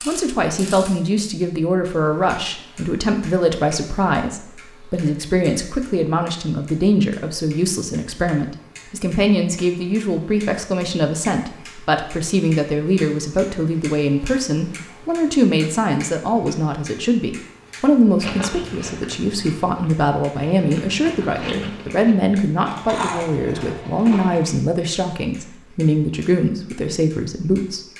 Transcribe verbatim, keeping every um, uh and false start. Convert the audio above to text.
Once or twice he felt induced to give the order for a rush and to attempt the village by surprise, but his experience quickly admonished him of the danger of so useless an experiment. His companions gave the usual brief exclamation of assent, but perceiving that their leader was about to lead the way in person, one or two made signs that all was not as it should be. One of the most conspicuous of the chiefs who fought in the Battle of Miami assured the writer that the red men could not fight the warriors with long knives and leather stockings, meaning the dragoons with their sabers and boots.